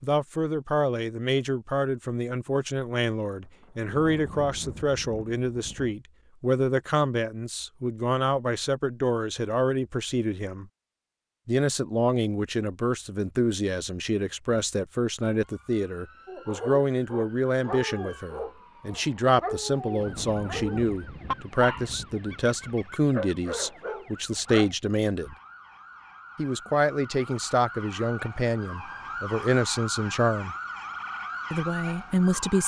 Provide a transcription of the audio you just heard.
Without further parley, the Major parted from the unfortunate landlord, and hurried across the threshold into the street, whither the combatants, who had gone out by separate doors, had already preceded him. The innocent longing which in a burst of enthusiasm she had expressed that first night at the theater was growing into a real ambition with her, and she dropped the simple old song she knew to practice the detestable coon ditties which the stage demanded. He was quietly taking stock of his young companion, of her innocence and charm. The way, and was to be